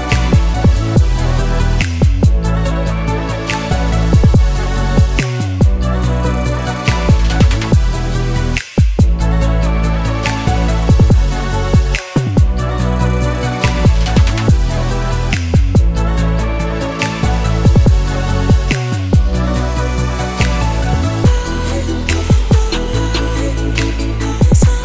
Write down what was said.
(no speech)